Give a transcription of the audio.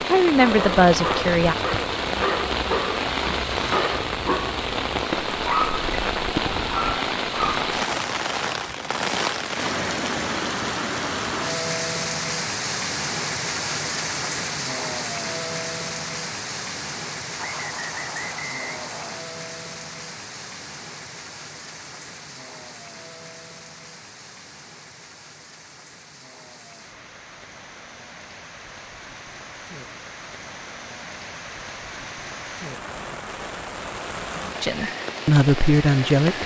I remember the buzz of curiosity. Have appeared angelic?